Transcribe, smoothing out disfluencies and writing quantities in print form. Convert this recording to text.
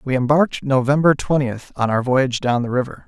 We embarked November 20th on our voyage down the river.